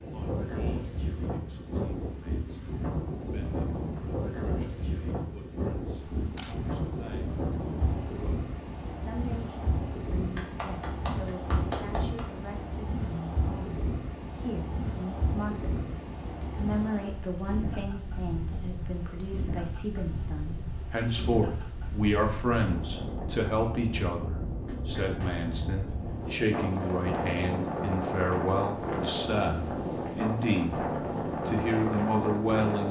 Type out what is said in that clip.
Already into schooling movements, depending on the versions of footprints owned by. Foundation agrees that though the statue erected in his honor here in this marketplace to commemorate the one famous hand that has been produced by Siebenstein. Henceforth, we are friends to help each other, said Manston, shaking the right hand in farewell. Sad, indeed, to hear the mother wailing